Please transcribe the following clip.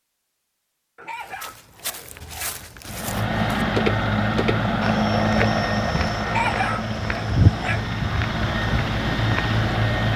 (no speech)